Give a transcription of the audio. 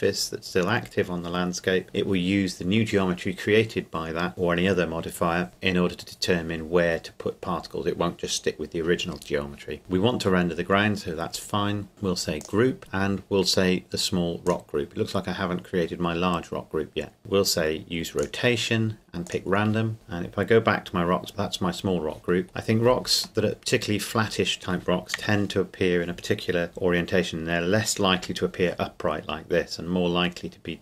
surface that's still active on the landscape, it will use the new geometry created by that or any other modifier in order to determine where to put particles. It won't just stick with the original geometry. We want to render the ground, so that's fine. We'll say group, and we'll say the small rock group. It looks like I haven't created my large rock group yet. We'll say use rotation and pick random, and if I go back to my rocks, that's my small rock group. I think rocks that are particularly flattish type rocks tend to appear in a particular orientation. They're less likely to appear upright like this and more likely to be